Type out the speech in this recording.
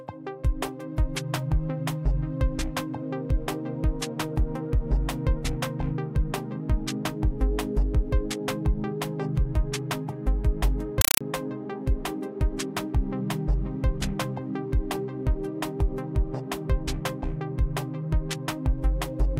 (no speech)